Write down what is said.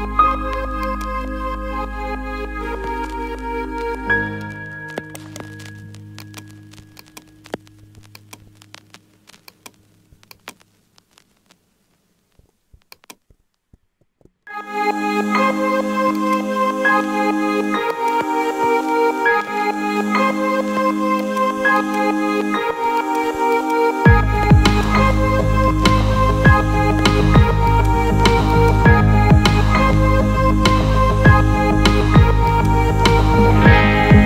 (no speech)